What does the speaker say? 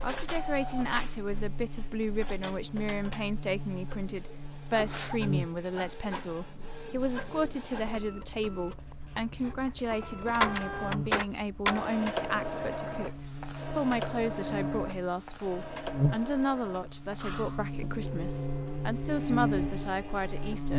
After decorating the actor with a bit of blue ribbon on which Miriam painstakingly printed "First Premium" with a lead pencil, he was escorted to the head of the table, and congratulated roundly upon being able not only to act but to cook. "All my clothes that I brought here last fall, and another lot that I bought back at Christmas, and still some others that I acquired at Easter,